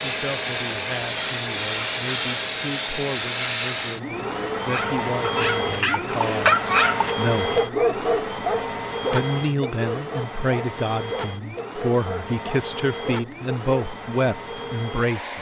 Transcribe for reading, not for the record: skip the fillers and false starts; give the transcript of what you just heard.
he felt that he had anyway, made these two core visions of what he wants anyway, the cause, known. Then kneel down and pray to God for her. He kissed her feet, and both wept, embracing.